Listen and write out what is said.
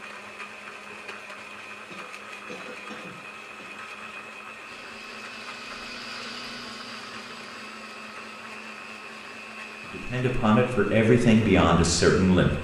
Depend upon it for everything beyond a certain limit.